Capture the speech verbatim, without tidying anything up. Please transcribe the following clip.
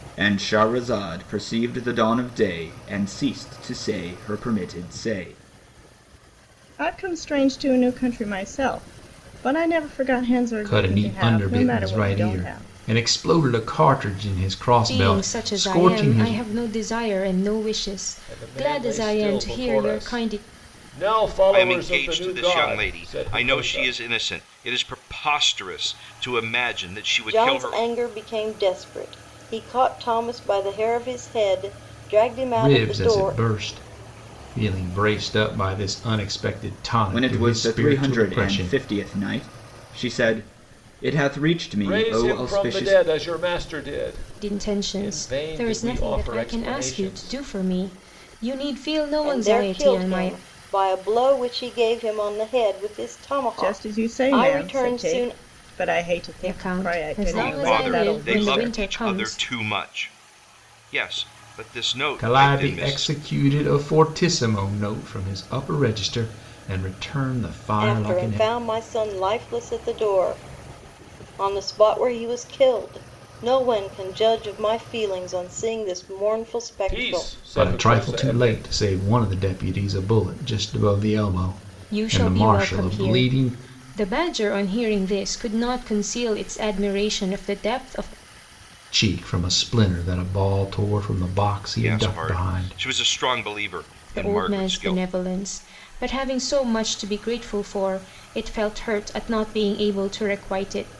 And Shahrazad perceived the dawn of day, and ceased to say her permitted say. I've come strange to a new country myself, but I never forgot Hansel cut a neat underbit no in his right ear, have. and exploded a cartridge in his crossbelt, such as scorching I am, his... I have no desire and no wishes. Glad as I am to hear your kind... Now, I am engaged to this God, young lady. I know she is innocent. It is preposterous to imagine that she would John's kill her... John's anger became desperate. He caught Thomas by the hair of his head, dragged him out Ribs of the door... as it burst. Feeling braced up by this unexpected taunt. When it was the three hundred and fiftieth night, she said, It hath reached me, Raise O him auspicious... from the dead as your master did. Intentions. There is nothing that I can ask you to do for me. You need feel no and anxiety on my... by a blow which he gave him on the head with his tomahawk. Just as you say, I returned soon... But I hate to think Count, I as long as I live, they loved each comes. other too much. Yes. But this note Calliope executed a fortissimo note from his upper register and returned the fire After like an... After I found my son lifeless at the door, on the spot where he was killed. No one can judge of my feelings on seeing this mournful spectacle. Peace, but a trifle too late to save one of the deputies a bullet just above the elbow, you and shall the marshal of bleeding... The badger, on hearing this, could not conceal its admiration of the depth of... cheek from a splinter that a ball tore from the box he had ducked hard. behind. She was a strong believer in the old man's guilt. benevolence, but having so much to be grateful for, it felt hurt at not being able to requite it.